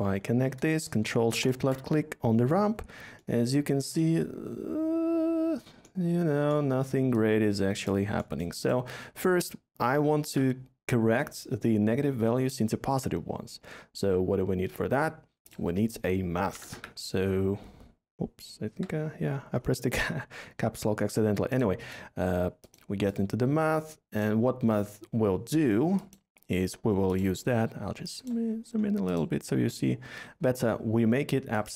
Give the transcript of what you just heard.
I connect this, Control-Shift left click on the ramp. As you can see, you know, nothing great is actually happening. So first, I want to correct the negative values into positive ones. So what do we need for that? We need a math. So, oops, I think, yeah, I pressed the caps lock accidentally. Anyway, we get into the math, and what math will do is we will use that. I'll just zoom in a little bit so you see better. We make it